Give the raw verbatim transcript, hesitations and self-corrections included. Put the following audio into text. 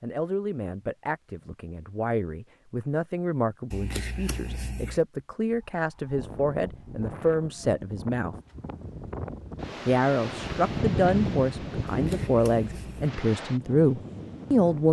An elderly man, but active-looking and wiry, with nothing remarkable in his features, except the clear cast of his forehead and the firm set of his mouth. The arrow struck the dun horse behind the forelegs and pierced him through. The old woman